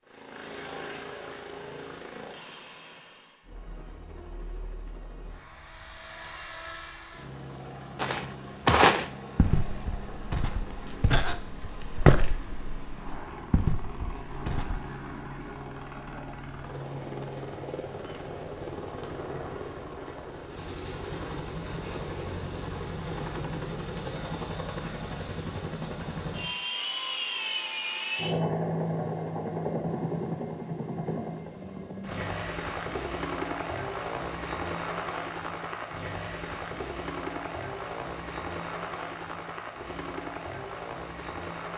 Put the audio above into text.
(no speech)